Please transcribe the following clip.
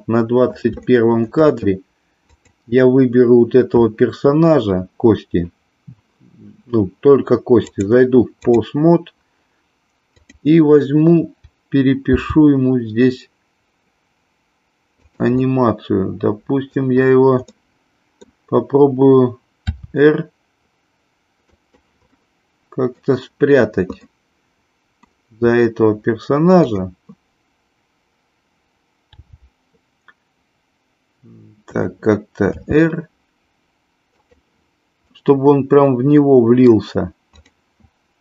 на 21 кадре я выберу вот этого персонажа, Кости. Ну, только Кости. Зайду в Pose Mode и возьму, перепишу ему здесь анимацию. Допустим, я его попробую R как-то спрятать за этого персонажа. Так, как-то R, чтобы он прям в него влился.